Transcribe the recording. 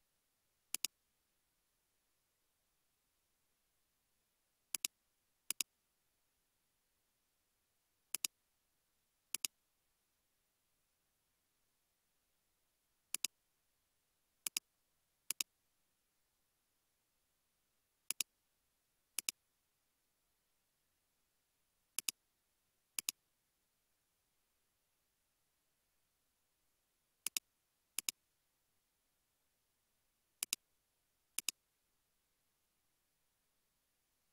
(no speech)